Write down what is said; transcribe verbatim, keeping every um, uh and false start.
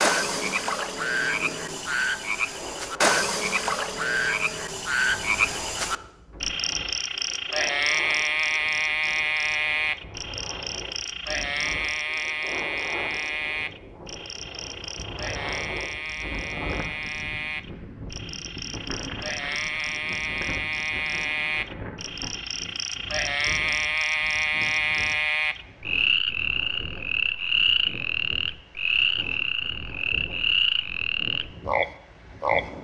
No.